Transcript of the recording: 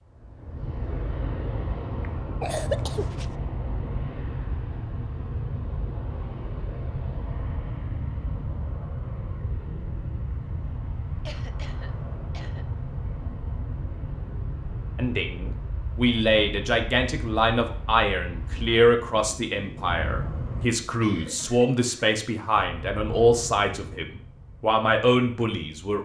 We laid a gigantic line of iron clear across the Empire. His crews swarmed the space behind and on all sides of him, while my own bullies were